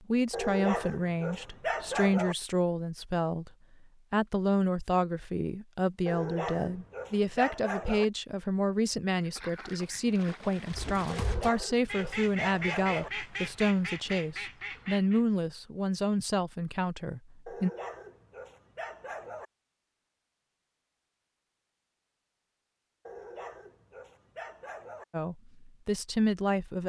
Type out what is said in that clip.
Weeds triumphant ranged, strangers strolled and spelled, at the lone orthography of the elder dead. The effect of a page of her more recent manuscript is exceedingly quaint and strong, far safer through an abbey gallop, the stones a chase, than moonless one's own self encounter. This timid life of